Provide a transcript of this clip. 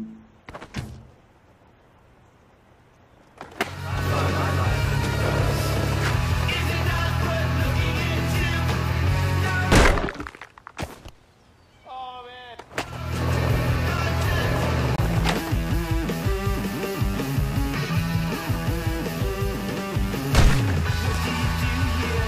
(no speech)